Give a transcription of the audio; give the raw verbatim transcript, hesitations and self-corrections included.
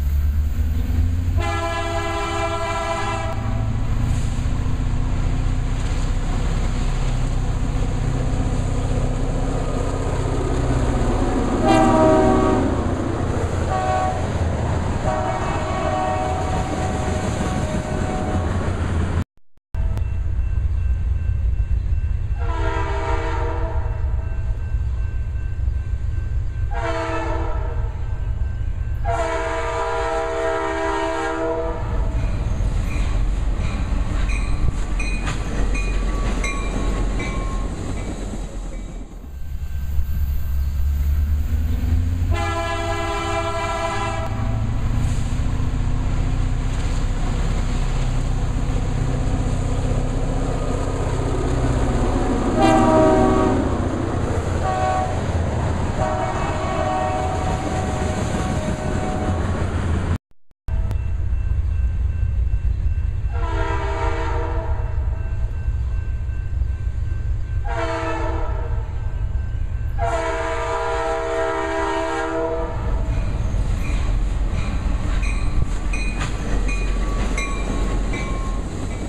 (no speech)